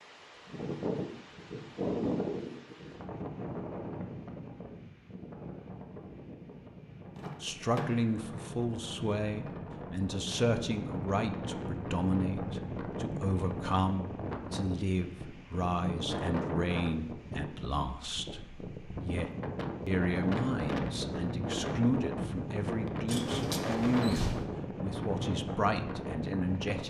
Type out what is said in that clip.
Struggling for full sway and asserting a right to predominate, to overcome, to live, rise and reign at last. Yet, inferior minds and excluded from every glimpse of communion with what is bright and energetic